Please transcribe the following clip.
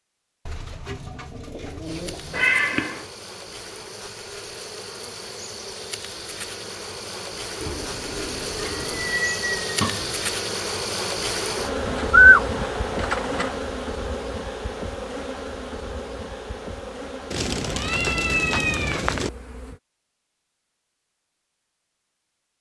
(no speech)